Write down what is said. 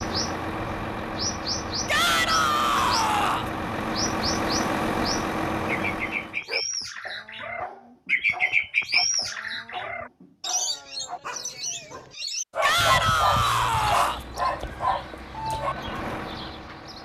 (no speech)